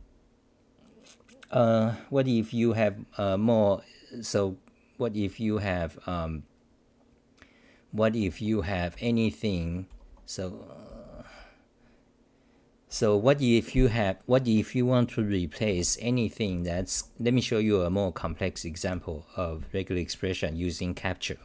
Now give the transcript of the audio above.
What if you have more? So what if you have anything? So what if you want to replace anything that's, let me show you a more complex example of regular expression using capture.